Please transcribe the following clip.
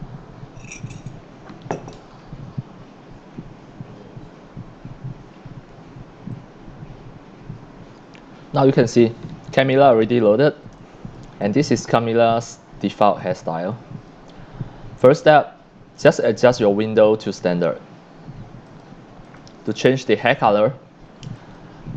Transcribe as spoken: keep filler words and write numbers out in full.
Now you can see Camilla already loaded, and this is Camilla's default hairstyle. First step, just adjust your window to standard. To change the hair color,